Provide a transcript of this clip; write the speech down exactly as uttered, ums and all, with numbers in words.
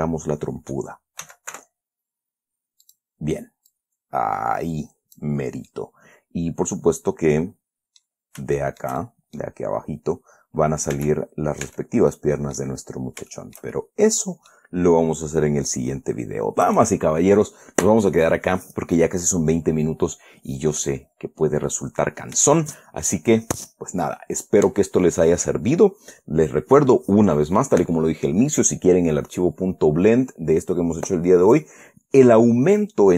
Damos la trompuda. Bien. Ahí, merito. Y por supuesto que de acá, de aquí abajito, van a salir las respectivas piernas de nuestro muchachón. Pero eso lo vamos a hacer en el siguiente video. Damas y caballeros, nos vamos a quedar acá porque ya casi son veinte minutos y yo sé que puede resultar cansón. Así que, pues nada, espero que esto les haya servido. Les recuerdo una vez más, tal y como lo dije al inicio, si quieren el archivo .blend de esto que hemos hecho el día de hoy, el aumento en